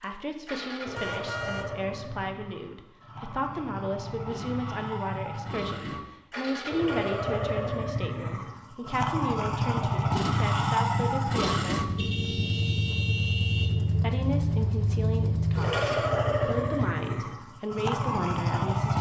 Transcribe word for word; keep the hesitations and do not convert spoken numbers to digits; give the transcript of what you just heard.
After its fishing was finished and its air supply renewed, I thought the Nautilus would resume its underwater excursion, and I was getting ready to return to my stateroom, when Captain Nemo turned to me and said without further preamble: "Readiness in concealing its cause filled the mind and raised the wonder of Missus